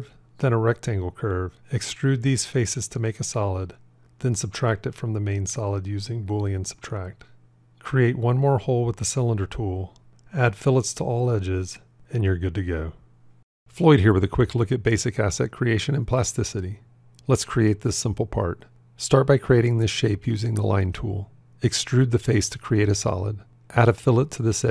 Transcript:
then a rectangle curve. Extrude these faces to make a solid, then subtract it from the main solid using Boolean subtract. Create one more hole with the cylinder tool, add fillets to all edges, and you're good to go. Floyd here with a quick look at basic asset creation and plasticity. Let's create this simple part. Start by creating this shape using the line tool. Extrude the face to create a solid. Add a fillet to this